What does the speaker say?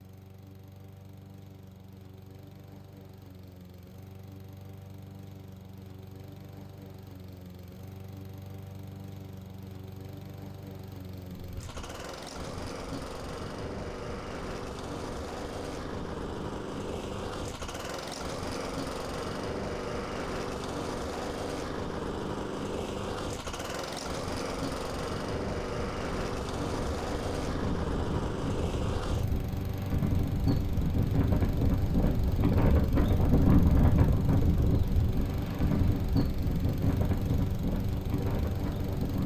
(no speech)